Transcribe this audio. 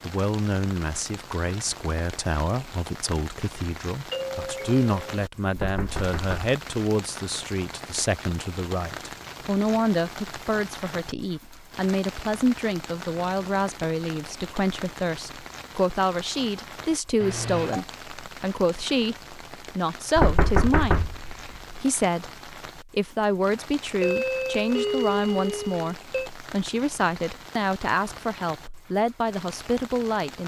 the well-known massive grey square tower of its old cathedral. But do not let Madame turn her head towards the street, the second to the right. Onawandah cooked birds for her to eat, and made a pleasant drink of the wild raspberry leaves to quench her thirst. Quoth Al-Rashid, "This too is stolen." And quoth she, "Not so, 'tis mine." He said, "If thy words be true, change the rhyme once more." And she recited, now to ask for help, led by the hospitable light in